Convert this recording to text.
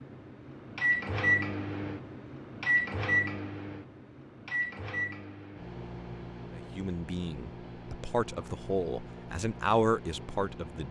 A human being, a part of the whole, as an hour is part of the